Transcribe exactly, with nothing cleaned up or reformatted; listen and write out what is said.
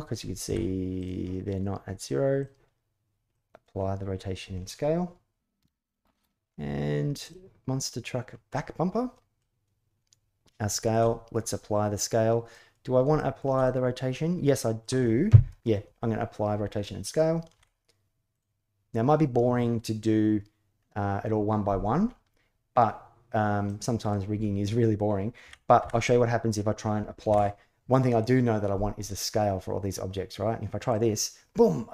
As you can see, they're not at zero. Apply the rotation and scale. And monster truck back bumper. Our scale, let's apply the scale. Do I want to apply the rotation? Yes, I do. Yeah, I'm going to apply rotation and scale. Now, it might be boring to do uh, it all one by one, but um, sometimes rigging is really boring. But I'll show you what happens if I try and apply. One thing I do know that I want is the scale for all these objects, right? If I try this, boom,